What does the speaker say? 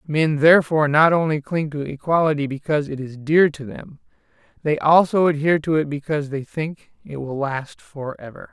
Men therefore not only cling to equality because it is dear to them, they also adhere to it because they think it will last forever.